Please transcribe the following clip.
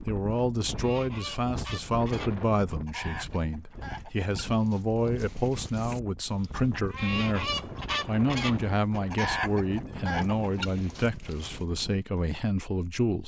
"They were all destroyed as fast as father could buy them," she explained. "He has found the boy a post now with some printer in America. I'm not going to have my guests worried and annoyed by detectives for the sake of a handful of jewels.